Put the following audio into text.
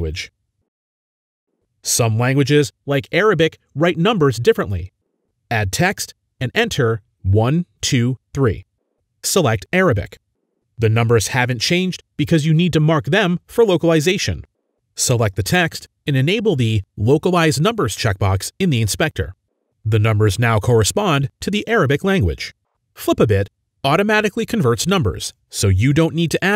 language. Some languages, like Arabic, write numbers differently. Add text and enter 1, 2, 3. Select Arabic. The numbers haven't changed because you need to mark them for localization. Select the text and enable the Localize Numbers checkbox in the inspector. The numbers now correspond to the Arabic language. Flipabit automatically converts numbers, so you don't need to add